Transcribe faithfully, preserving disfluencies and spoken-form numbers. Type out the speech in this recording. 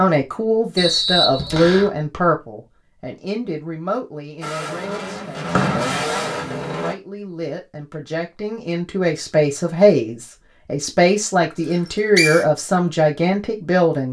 On a cool vista of blue and purple, and ended remotely in a railed space, brightly lit and projecting into a space of haze, a space like the interior of some gigantic building.